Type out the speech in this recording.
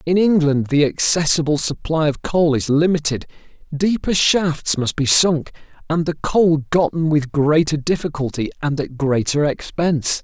In England, the accessible supply of coal is limited. Deeper shafts must be sunk, and the coal gotten with greater difficulty and at greater expense.